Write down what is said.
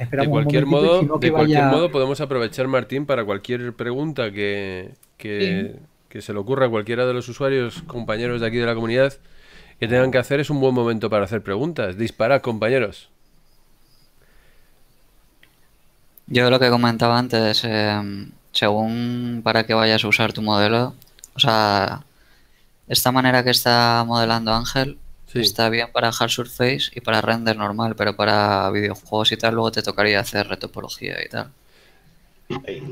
De cualquier modo, podemos aprovechar, Martín, para cualquier pregunta que se le ocurra a cualquiera de los usuarios, compañeros de aquí de la comunidad, que tengan que hacer. Es un buen momento para hacer preguntas. Disparad, compañeros. Yo lo que comentaba antes, según para qué vayas a usar tu modelo, o sea, esta manera que está modelando Ángel está bien para hard surface y para render normal, pero para videojuegos y tal luego te tocaría hacer retopología y tal.